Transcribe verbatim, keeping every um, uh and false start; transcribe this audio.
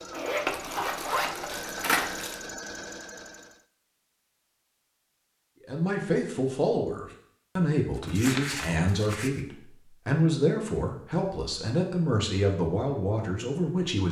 And my faithful follower, unable to use his hands or feet, and was therefore helpless and at the mercy of the wild waters over which he was